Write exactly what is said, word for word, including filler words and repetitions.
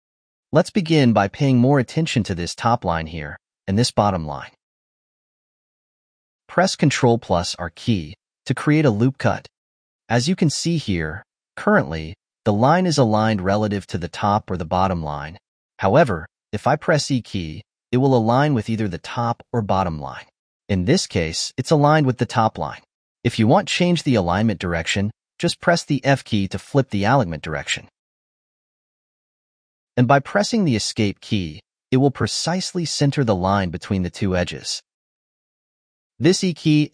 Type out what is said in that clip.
Let's begin by paying more attention to this top line here and this bottom line. Press Control plus R key to create a loop cut. As you can see here, currently, the line is aligned relative to the top or the bottom line. However, if I press E key, it will align with either the top or bottom line. In this case, it's aligned with the top line. If you want to change the alignment direction, just press the F key to flip the alignment direction. And by pressing the Escape key, it will precisely center the line between the two edges. This E key